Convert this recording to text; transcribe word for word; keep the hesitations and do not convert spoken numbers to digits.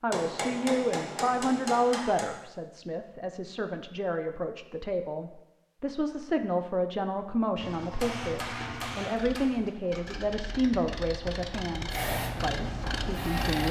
"I will see you in five hundred dollars better," said Smith, as his servant Jerry approached the table. This was the signal for a general commotion on the Patriot, and everything indicated that a steamboat race was at hand. "Fights?" he continued.